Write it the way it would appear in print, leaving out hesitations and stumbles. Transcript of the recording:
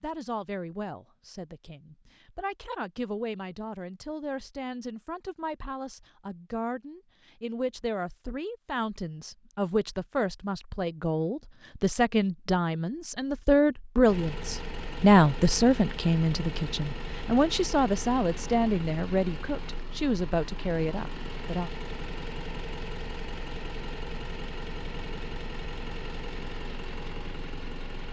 "That is all very well," said the king, "but I cannot give away my daughter until there stands in front of my palace a garden in which there are 3 fountains, of which the first must play gold, the second diamonds, and the third brilliants." Now the servant came into the kitchen, and when she saw the salad standing there ready cooked, she was about to carry it up.